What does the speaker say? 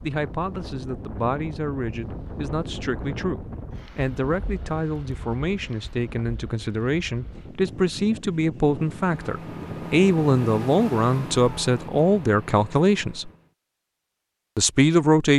The hypothesis that the bodies are rigid is not strictly true, and directly tidal deformation is taken into consideration, it is perceived to be a potent factor, able in the long run to upset all their calculations. The speed of rotation